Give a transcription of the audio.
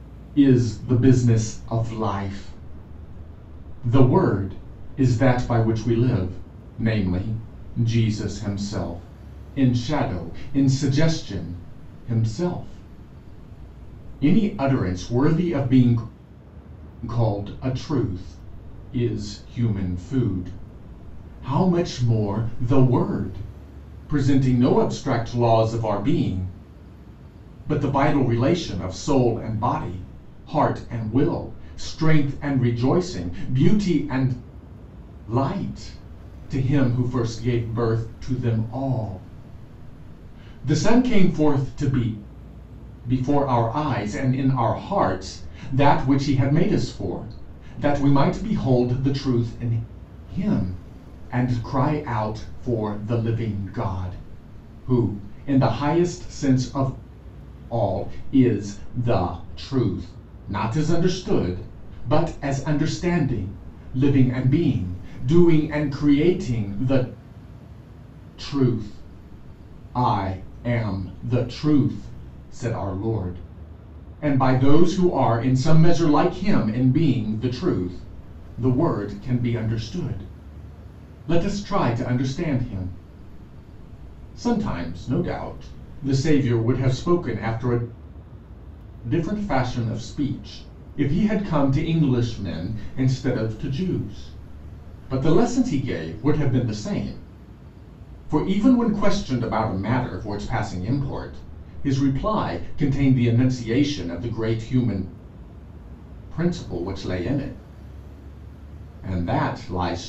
is the business of life. The Word is that by which we live, namely, Jesus himself, in shadow, in suggestion, himself. Any utterance worthy of being called a truth is human food. How much more the Word, presenting no abstract laws of our being, but the vital relation of soul and body, heart and will, strength and rejoicing, beauty and light, to him who first gave birth to them all. The Son came forth to be, before our eyes and in our hearts, that which he had made us for, that we might behold the truth in him, and cry out for the living God, who, in the highest sense of all, is the truth, not as understood, but as understanding, living and being, doing and creating the truth. I am the truth, said our Lord. And by those who are in some measure like him in being the truth, the Word can be understood. Let us try to understand him. Sometimes, no doubt, the Savior would have spoken after a different fashion of speech if he had come to Englishmen instead of to Jews. But the lessons he gave would have been the same. For even when questioned about a matter for its passing import, his reply contained the enunciation of the great human principle which lay in it. And that lies